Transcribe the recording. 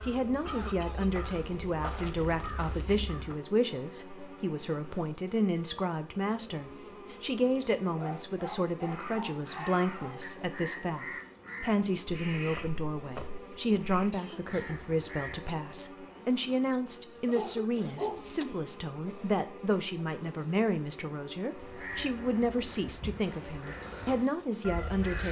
He had not as yet undertaken to act in direct opposition to his wishes. He was her appointed and inscribed master. She gazed at moments with a sort of incredulous blankness at this fact. Pansy stood in the open doorway. She had drawn back the curtain for Isabel to pass, and she announced in the serenest, simplest tone that, though she might never marry Mr. Rozier, she would never cease to think of him. Had not as yet undertaken